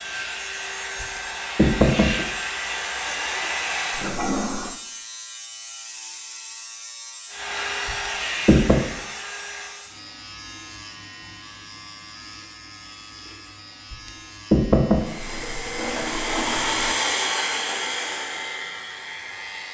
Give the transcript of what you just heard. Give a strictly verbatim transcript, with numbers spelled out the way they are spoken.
(no speech)